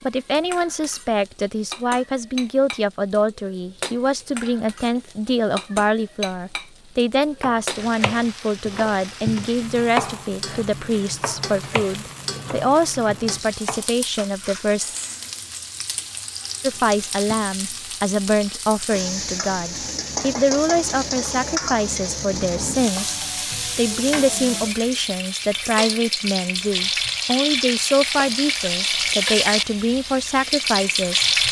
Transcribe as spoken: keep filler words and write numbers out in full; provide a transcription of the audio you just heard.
But if anyone suspect that his wife has been guilty of adultery, he was to bring a tenth deal of barley flour. They then cast one handful to God and gave the rest of it to the priests for food. They also, at this participation of the first, sacrifice a lamb as a burnt offering to God. If the rulers offer sacrifices for their sins, they bring the same oblations that private men do. Only they so far differ that they are to bring for sacrifices